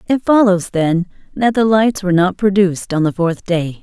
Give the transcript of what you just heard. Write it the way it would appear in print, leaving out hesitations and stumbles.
It follows, then, that the lights were not produced on the 4th day.